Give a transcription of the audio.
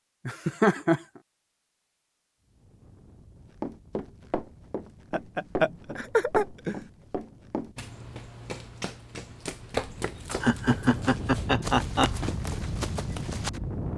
(no speech)